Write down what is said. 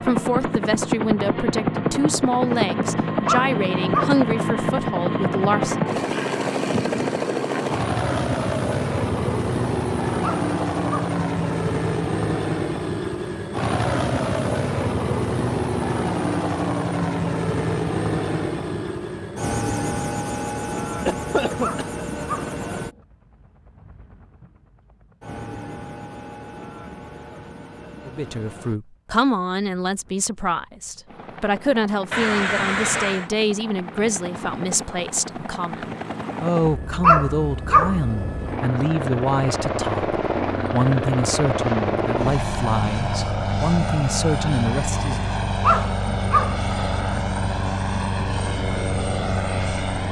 From forth the vestry window projected 2 small legs, gyrating, hungry for foothold with larceny. Bitter fruit. Come on, and let's be surprised. But I could not help feeling that on this day of days, even a grizzly felt misplaced and common. Oh, come with old Kion, and leave the wise to talk. One thing is certain, that life flies. One thing is certain, and the rest is...